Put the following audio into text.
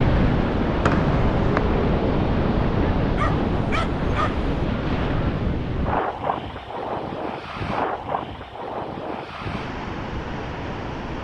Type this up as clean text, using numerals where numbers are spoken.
(no speech)